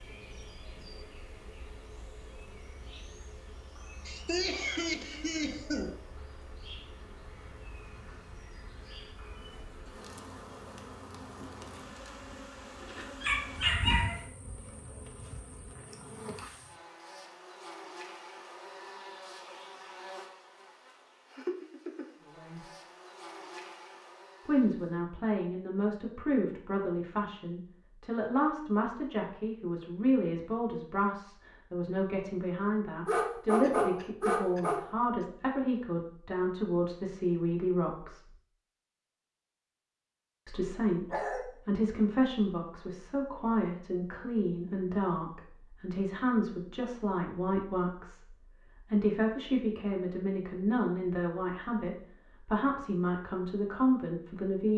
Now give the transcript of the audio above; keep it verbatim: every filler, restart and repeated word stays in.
Twins were now playing in the most approved brotherly fashion, till at last Master Jacky, who was really as bold as brass, there was no getting behind that, deliberately kicked the ball as hard as ever he could down towards the seaweedy rocks. To Saint, and his confession box was so quiet and clean and dark, and his hands were just like white wax, and if ever she became a Dominican nun in their white habit, perhaps he might come to the convent for the novena.